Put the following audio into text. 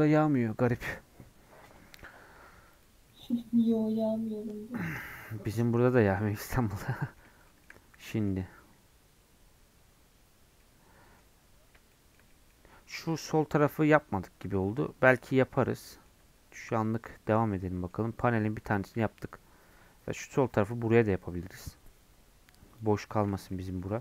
Yağmıyor, garip. Yo, yağmıyorum. Bizim burada da yağmıyor, İstanbul'da. Şimdi. Şu sol tarafı yapmadık gibi oldu. Belki yaparız. Şu anlık devam edelim bakalım. Panelin bir tanesini yaptık. Ve şu sol tarafı buraya da yapabiliriz. Boş kalmasın bizim bura.